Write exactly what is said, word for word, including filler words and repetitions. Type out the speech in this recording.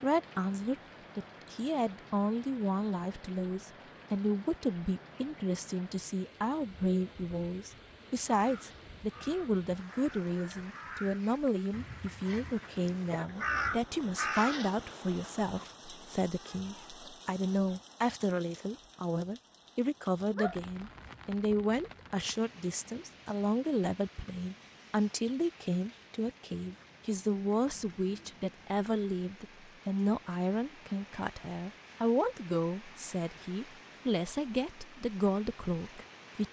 Red answered that he had only one life to lose, and it would be interesting to see how brave he was. Besides, the king would have good reason to anomaly him if he overcame them. "That you must find out for yourself," said the king. "I don't know." After a little, however, he recovered again, and they went a short distance along the level plain, until they came to a cave. "He's the worst witch that ever lived, and no iron can cut her. I won't go," said he, "unless I get the gold cloak."